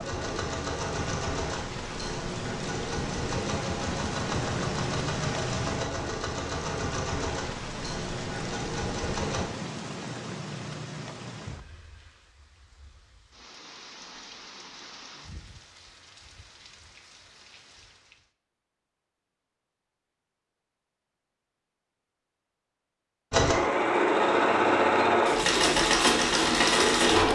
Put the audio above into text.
(no speech)